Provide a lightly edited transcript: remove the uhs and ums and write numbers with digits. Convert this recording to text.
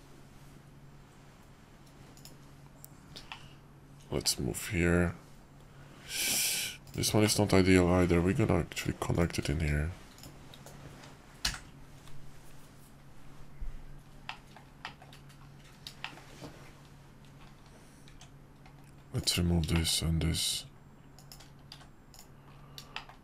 Let's move here. This one is not ideal either. We're gonna actually connect it in here. Let's remove this and this.